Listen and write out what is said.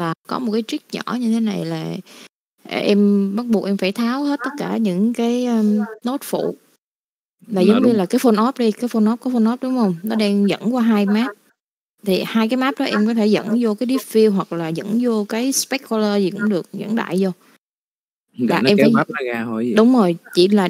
có một cái trick nhỏ như thế này là em bắt buộc em phải tháo hết tất cả những cái nốt phụ. Là giống như là cái phone off đi, cái phone off có phone off đúng không? Nó đang dẫn qua 2 map. Thì 2 cái map đó em có thể dẫn vô cái deep field hoặc là dẫn vô cái spec color gì cũng được, dẫn đại vô. Là em phải map ra thôi. Đúng rồi, chỉ là